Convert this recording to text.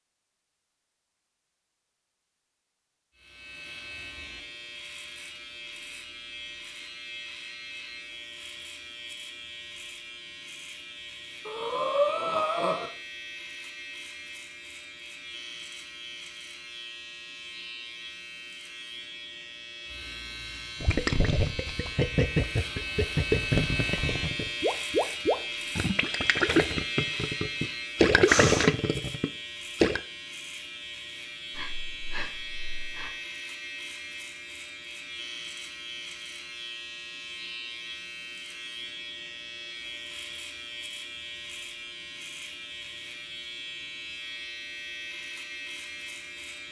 (no speech)